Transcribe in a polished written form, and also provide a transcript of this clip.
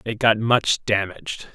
it got much damaged.